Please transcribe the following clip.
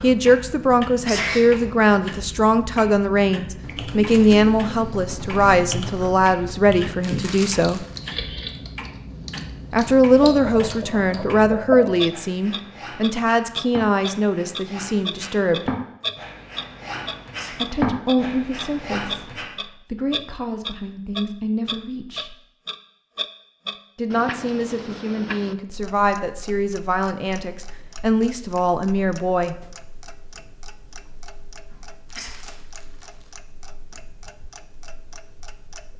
He had jerked the bronco's head clear of the ground with a strong tug on the reins, making the animal helpless to rise until the lad was ready for him to do so. After a little, their host returned, but rather hurriedly it seemed, and Tad's keen eyes noticed that he seemed disturbed. I touch only the surface, the great cause behind things I never reach. It did not seem as if a human being could survive that series of violent antics, and least of all, a mere boy.